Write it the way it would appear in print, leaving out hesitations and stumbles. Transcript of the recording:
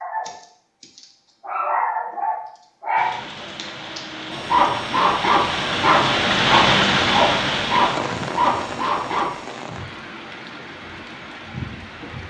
(no speech)